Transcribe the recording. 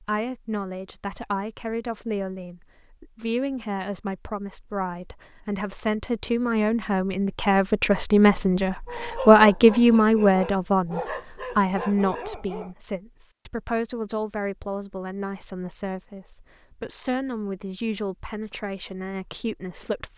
I acknowledge that I carried off Leoline, viewing her as my promised bride, and have sent her to my own home in the care of a trusty messenger, where I give you my word of honour. I have not been since. His proposal was all very plausible and nice on the surface, but Sir None, with his usual penetration and acuteness, looked